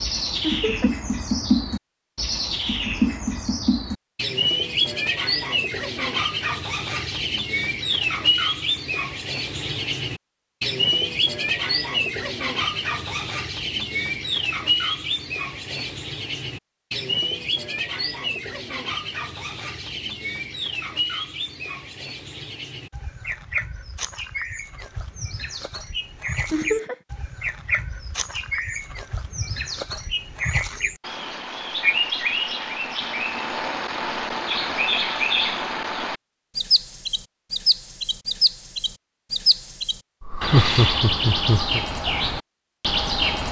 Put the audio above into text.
(no speech)